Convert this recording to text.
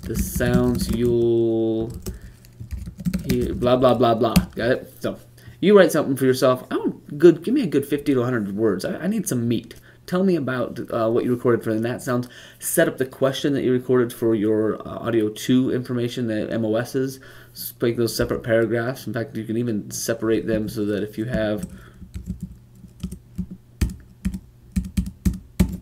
the sounds you'll hear, blah, blah, blah, blah. Got it? So you write something for yourself. Give me a good 50 to 100 words. I need some meat. Tell me about what you recorded for the Nat Sounds. Set up the question that you recorded for your Audio 2 information, the MOSs. Make those separate paragraphs. In fact, you can even separate them so that if you have